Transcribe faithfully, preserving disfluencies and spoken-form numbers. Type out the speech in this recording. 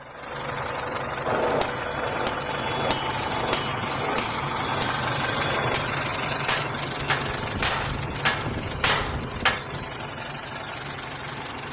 (no speech)